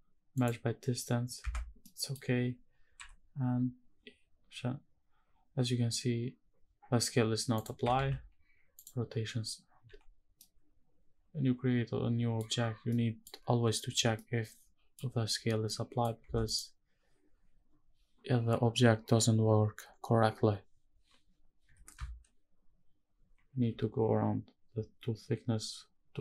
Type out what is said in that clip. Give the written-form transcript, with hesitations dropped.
match by distance. It's okay. And as you can see, life scale is not applied. Rotations. When you create a new object, you need always to check if the scale is applied, because if the object doesn't work correctly, you need to go around the tool thickness